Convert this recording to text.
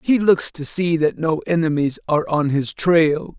He looks to see that no enemies are on his trail.